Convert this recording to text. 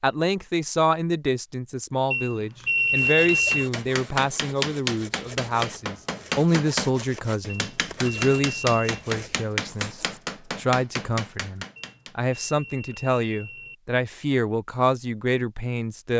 At length they saw in the distance a small village, and very soon they were passing over the roofs of the houses. Only the soldier cousin, who was really sorry for his carelessness, tried to comfort him. "I have something to tell you that I fear will cause you greater pain still."